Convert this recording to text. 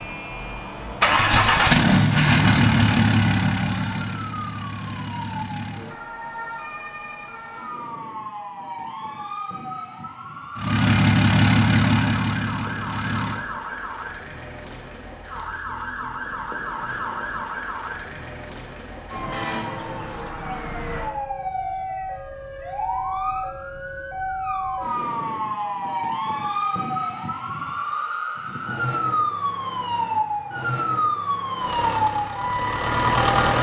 (no speech)